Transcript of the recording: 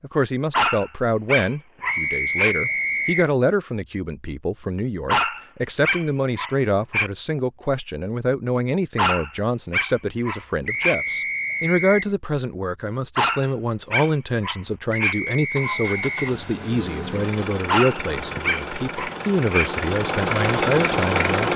Of course, he must have felt proud when, a few days later, he got a letter from the Cuban people from New York, accepting the money straight off without a single question and without knowing anything more of Johnson except that he was a friend of Jeff's. In regard to the present work, I must disclaim at once all intentions of trying to do anything so ridiculously easy as writing about a real place and real people. At the university, I spent my entire time in